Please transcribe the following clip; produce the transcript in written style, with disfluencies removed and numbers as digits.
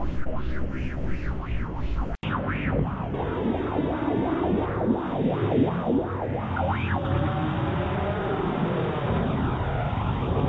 (no speech)